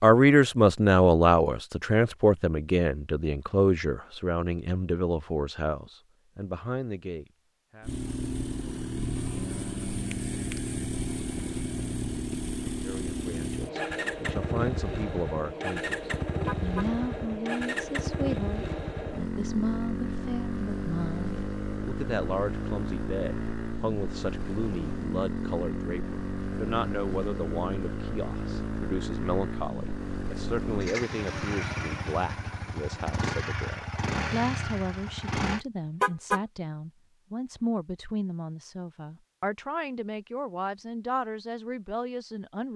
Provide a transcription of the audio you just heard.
Our readers must now allow us to transport them again to the enclosure surrounding M. de Villefort's house, and behind the gate. We shall find some people of our acquaintance. Now who is his sweetheart? This mild affair of mine. Look at that large, clumsy bed, hung with such gloomy, blood-colored drapery. I do not know whether the wine of Chios produces melancholy, but certainly everything appears to be black in this house, said the girl. At last, however, she came to them and sat down, once more between them on the sofa. Are trying to make your wives and daughters as rebellious and